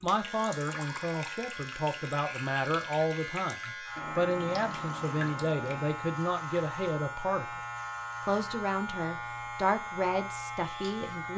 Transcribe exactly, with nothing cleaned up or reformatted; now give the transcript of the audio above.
My father and Colonel Shepard talked about the matter all the time, but in the absence of any data, they could not get ahead of particles. Closed around her, dark red, stuffy, and